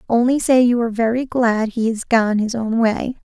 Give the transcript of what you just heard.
Only say you are very glad he has gone his own way.